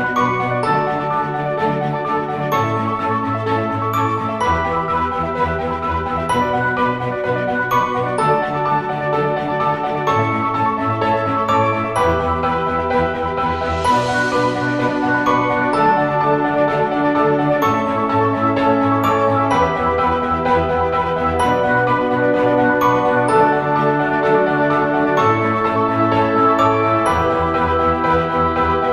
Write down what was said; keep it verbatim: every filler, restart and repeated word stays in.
(no speech)